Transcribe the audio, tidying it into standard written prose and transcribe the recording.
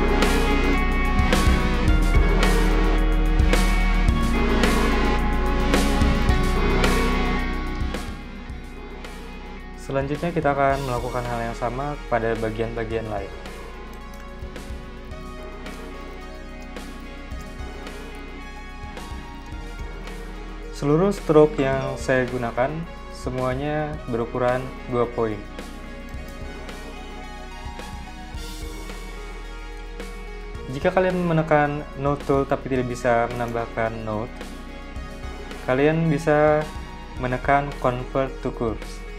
Selanjutnya kita akan melakukan hal yang sama pada bagian-bagian lain. Seluruh stroke yang saya gunakan semuanya berukuran 2 poin. Jika kalian menekan note tool tapi tidak bisa menambahkan note, kalian bisa menekan convert to curves.